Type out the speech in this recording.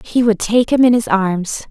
He would take him in his arms,